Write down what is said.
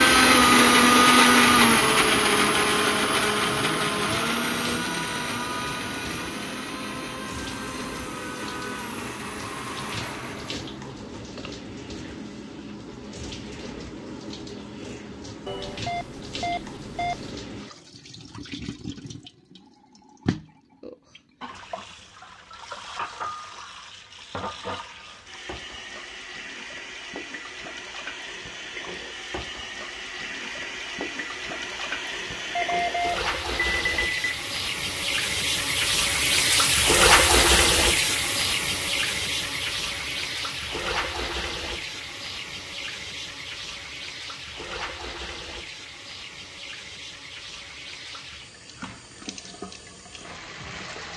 (no speech)